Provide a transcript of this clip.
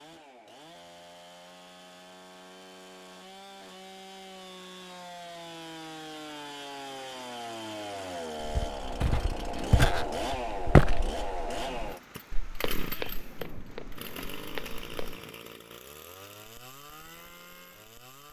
(no speech)